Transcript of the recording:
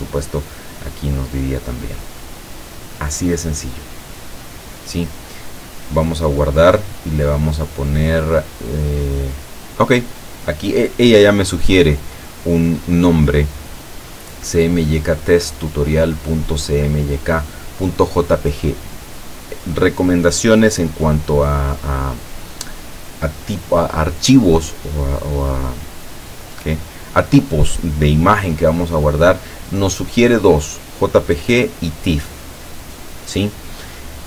por supuesto aquí nos diría también. Así de sencillo, ¿sí? Vamos a guardar y le vamos a poner ok, aquí ella ya me sugiere un nombre, cmykTestTutorial.cmyk.jpg. recomendaciones en cuanto a archivos a tipos de imagen que vamos a guardar. Nos sugiere dos, JPG y TIFF, ¿sí?